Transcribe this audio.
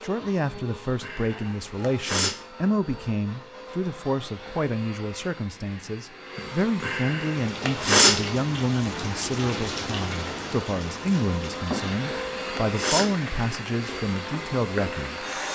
Shortly after the first break in this relation, Emo became, through the force of quite unusual circumstances, very friendly and intimate with a young woman of considerable kind, so far as England is concerned, by the following passages from a detailed record.